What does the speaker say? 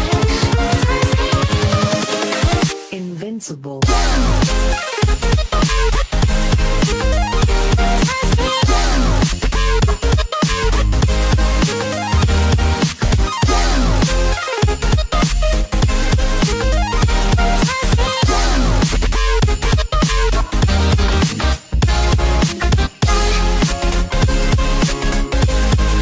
Invincible.